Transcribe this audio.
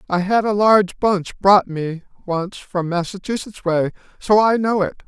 I had a large bunch brought me once from Massachusetts way, so I know it.